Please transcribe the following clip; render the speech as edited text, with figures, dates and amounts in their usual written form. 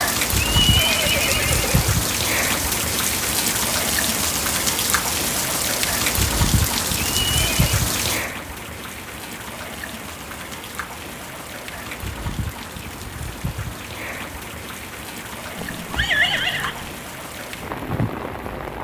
(no speech)